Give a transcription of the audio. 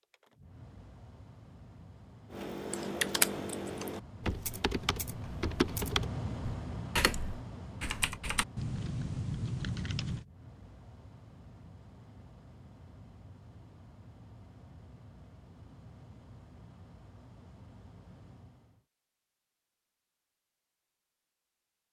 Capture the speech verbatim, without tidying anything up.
(no speech)